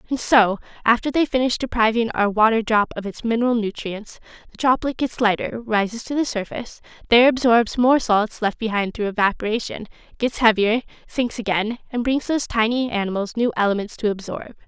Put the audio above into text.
And so, after they finish depriving our water drop of its mineral nutrients, the droplet gets lighter, rises to the surface, there absorbs more salts left behind through evaporation, gets heavier, sinks again, and brings those tiny animals new elements to absorb.